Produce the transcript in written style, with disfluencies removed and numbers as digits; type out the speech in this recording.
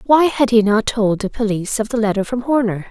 Why had he not told the police of the letter from Horner?